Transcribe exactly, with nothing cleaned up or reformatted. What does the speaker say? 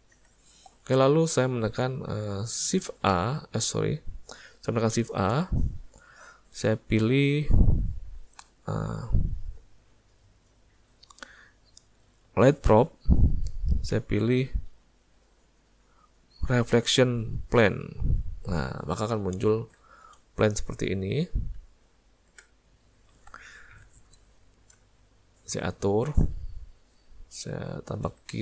Oke, lalu saya menekan uh, Shift A, eh sorry, saya menekan Shift A, saya pilih uh, Light Prop, saya pilih Reflection Plane. Nah, maka akan muncul plane seperti ini. Saya atur, saya tambah